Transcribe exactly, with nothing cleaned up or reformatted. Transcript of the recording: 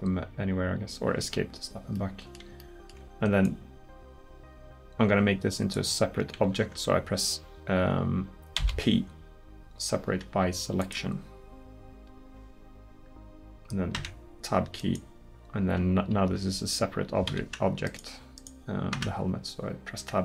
from anywhere, I guess, or escape to snap them back. And then I'm gonna make this into a separate object, so I press um, P, separate by selection, and then tab key, and then now this is a separate ob object, um, the helmet, so I press tab